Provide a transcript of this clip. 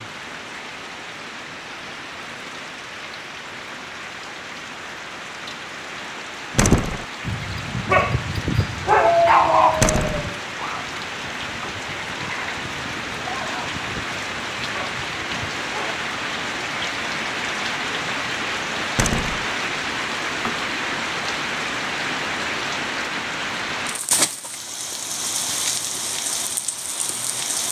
(no speech)